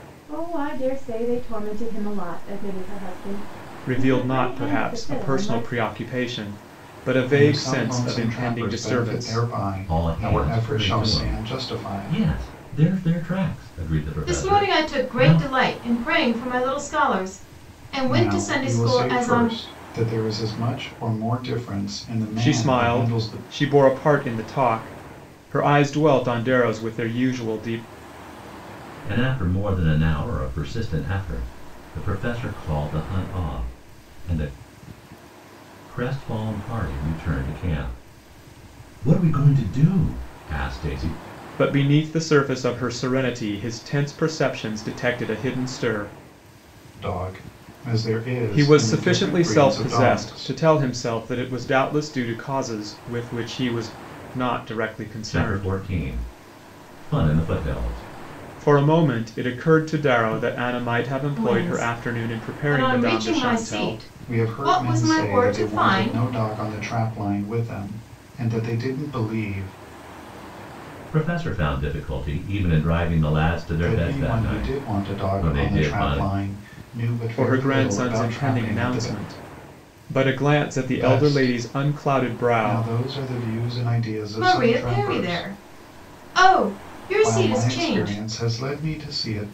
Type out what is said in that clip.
Oh, I dare say they tormented him a lot, admitted her husband. Revealed not, perhaps, a personal preoccupation, but a vague sense of impending disturbance. Our efforts shall stand justified. Yes, there's their tracks, agreed the professor. This morning I took great delight in praying for my little scholars, and went to Sunday school as on... that there is as much or more difference in the man. She smiled. She bore a part in the talk. Her eyes dwelt on Darrow's with their usual deep... And after more than an hour of persistent effort, the professor called the hunt off, and the crestfallen party returned to camp. What are we going to do? Asked Daisy. But beneath the surface of her serenity, his tense perceptions detected a hidden stir. Dog. As there is. He was sufficiently self-possessed to tell himself that it was doubtless due to causes with which he was not directly concerned. Chapter 14. Fun in the foothills. For a moment, it occurred to Darrow that Anna might have employed her afternoon in preparing Madame de Chantal. We have heard men say that they wanted no dog on the trap line with them, and that they didn't believe. Professor found difficulty even in driving the lads to their beds that night. Anyone who did want a dog on the trap line for her grandson's impending announcement. But a glance at the elder lady's unclouded brow. Now those are the views and ideas of Maria Perry there. Oh, your seat has changed. My experience has led me to see it